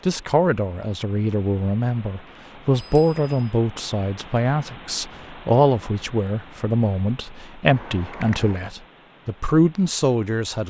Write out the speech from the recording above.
This corridor, as the reader will remember, was bordered on both sides by attics, all of which were, for the moment, empty and to let. The prudent soldiers had